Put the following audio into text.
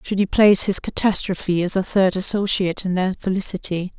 should he place his catastrophe as a third associate in their felicity.